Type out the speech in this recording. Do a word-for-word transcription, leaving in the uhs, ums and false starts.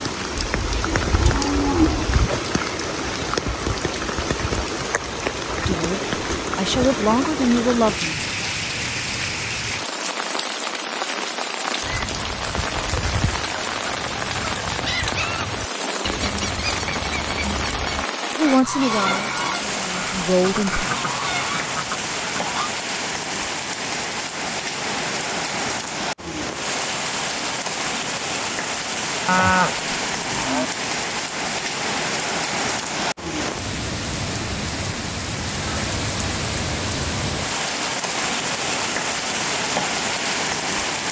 I shall live longer than you will love me. Every once in a while, rolled in passion. Ah.